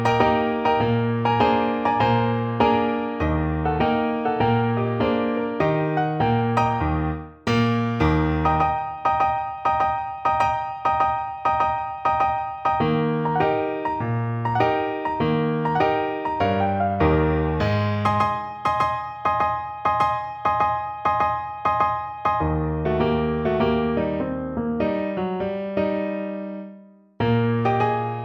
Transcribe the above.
(no speech)